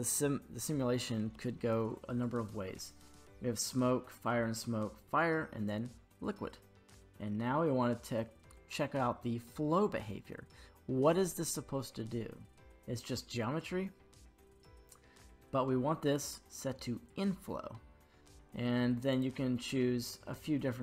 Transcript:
the simulation could go a number of ways. We have smoke, fire, and then liquid. And now we want to check out the flow behavior. What is this supposed to do? It's just geometry, but we want this set to inflow. And then you can choose a few different